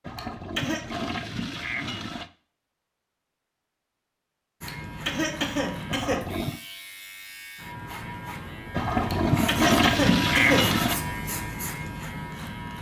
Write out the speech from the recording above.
(no speech)